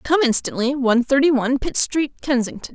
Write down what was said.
Come instantly, 131 Pitt Street, Kensington.